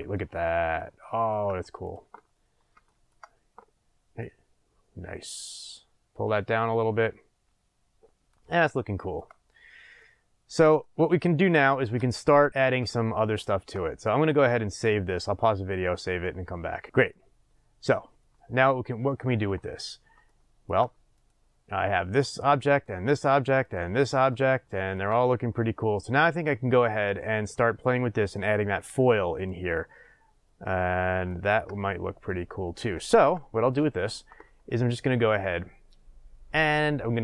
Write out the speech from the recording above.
Look at that. Oh, that's cool. Nice. Pull that down a little bit. That's looking cool. So what we can do now is we can start adding some other stuff to it. So I'm going to go ahead and save this. I'll pause the video, save it, and come back. Great. So now what can we do with this? Well, I have this object and this object and this object, and they're all looking pretty cool. So now I think I can go ahead and start playing with this and adding that foil in here. And that might look pretty cool too. So what I'll do with this is I'm just going to go ahead and I'm going to